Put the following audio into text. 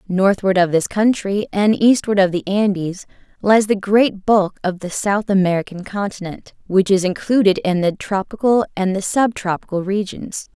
Northward of this country and eastward of the Andes lies the great bulk of the South American continent, which is included in the tropical and the subtropical regions.